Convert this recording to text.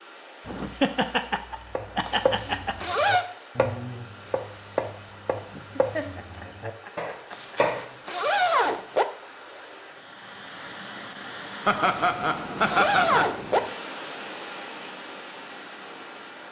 (no speech)